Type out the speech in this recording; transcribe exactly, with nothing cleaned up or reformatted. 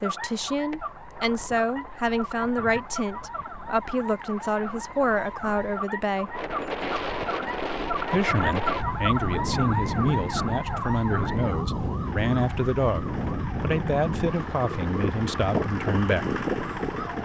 There's Titian." And so, having found the right tint, up he looked and saw to his horror a cloud over the bay. The fisherman, angry at seeing his meal snatched from under his nose, ran after the dog, but a bad fit of coughing made him stop and turn back.